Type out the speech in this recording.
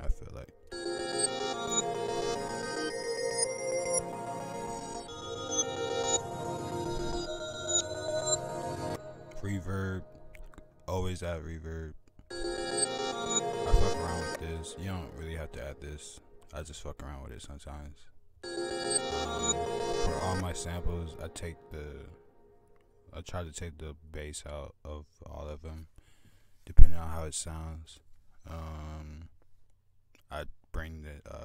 I feel like. Reverb, always add reverb. I fuck around with this. You don't really have to add this. I just fuck around with it sometimes. For all my samples, I try to take the bass out of all of them, depending on how it sounds. I bring the